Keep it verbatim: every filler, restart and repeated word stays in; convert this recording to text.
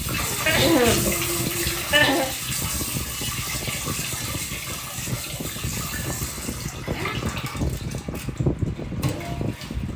(no speech)